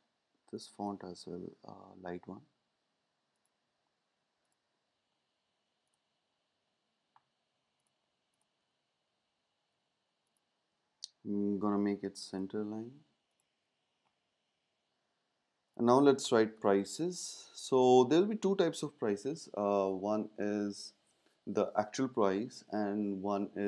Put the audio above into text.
this font as well, light one. I'm gonna make it center line. And now let's write prices. So there will be two types of prices. One is the actual price and one